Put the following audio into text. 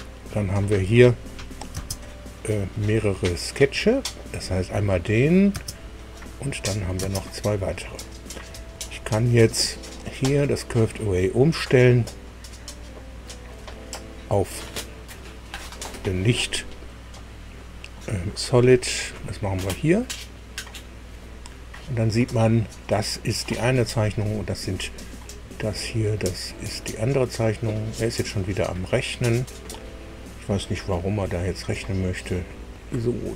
Dann haben wir hier mehrere Sketche. Das heißt einmal den und dann haben wir noch 2 weitere. Ich kann jetzt hier das Curved Array umstellen auf nicht Solid. Das machen wir hier. Und dann sieht man, das ist die eine Zeichnung und das ist die andere Zeichnung. Er ist jetzt schon wieder am Rechnen. Ich weiß nicht, warum er da jetzt rechnen möchte. So,